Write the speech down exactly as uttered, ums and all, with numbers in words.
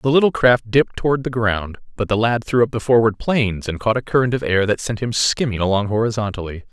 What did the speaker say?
The little craft dipped toward the ground, but the lad threw up the forward planes and caught a current of air that sent him skimming along horizontally.